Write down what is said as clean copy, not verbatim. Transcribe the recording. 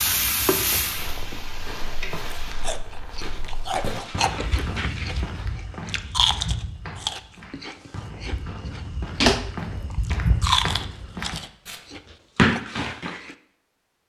(no speech)